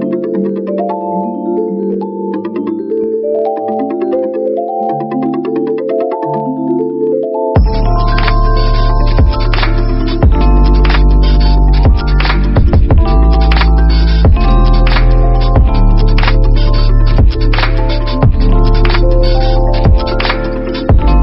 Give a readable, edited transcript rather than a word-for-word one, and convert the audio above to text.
(no speech)